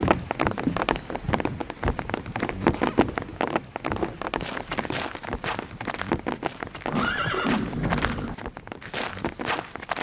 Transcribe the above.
(no speech)